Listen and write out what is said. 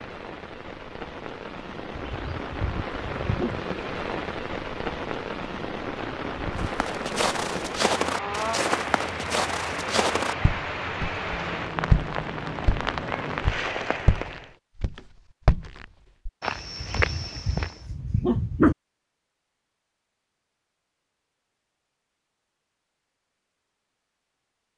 (no speech)